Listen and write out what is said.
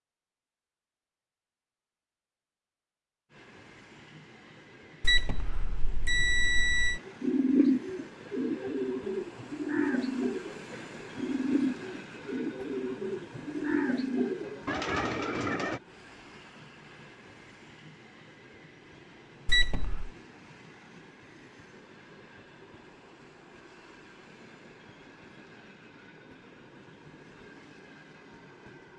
(no speech)